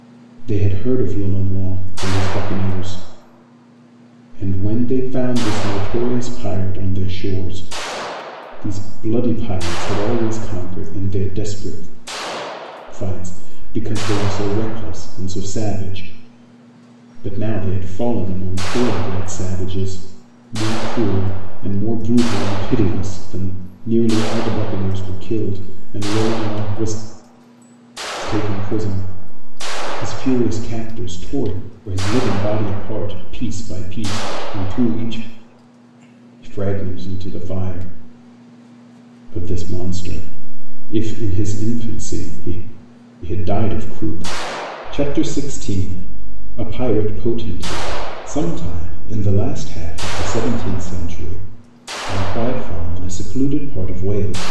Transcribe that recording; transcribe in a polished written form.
They had heard of L'Olonois and his buccaneers, and when they found this notorious pirate on their shores, these bloody pirates had always conquered in their desperate fights because they were so reckless and so savage. But now they had fallen among thoroughbred savages, more cruel and more brutal and pitiless than nearly all the buccaneers were killed, and L'Olonois was taken prisoner. His furious captors tore his living body apart, piece by piece, and threw each fragment into the fire of this monster. If in his infancy he had died of croup. Chapter 16. A Pirate Potentate. Sometime in the last half of the 17th century, on a quiet farm in a secluded part of Wales,